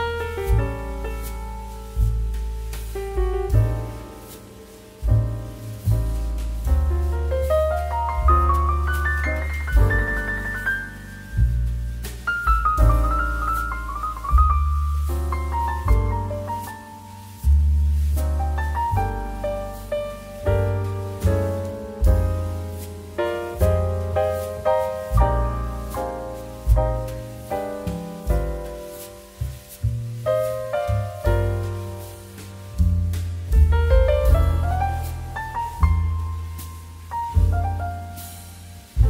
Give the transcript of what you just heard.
(no speech)